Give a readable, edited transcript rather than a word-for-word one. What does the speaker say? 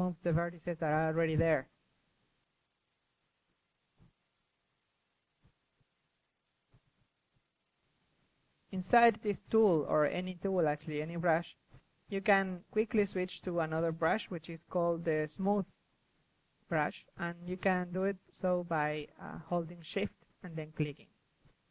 moves the vertices that are already there. Inside this tool, or any tool actually, any brush, you can quickly switch to another brush which is called the smooth brush, and you can do it so by holding shift and then clicking.